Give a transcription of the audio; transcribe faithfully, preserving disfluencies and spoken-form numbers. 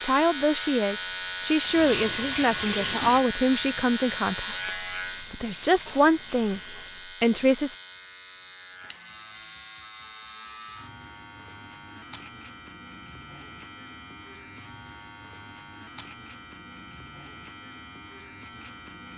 Child though she is, she surely is his messenger to all with whom she comes in contact. But there's just one thing," and Teresa's